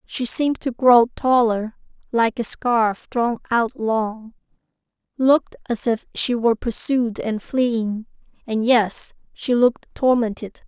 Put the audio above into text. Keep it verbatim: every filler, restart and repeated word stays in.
She seemed to grow taller, like a scarf drawn out long. Looked as if she were pursued and fleeing, and yes, she looked tormented.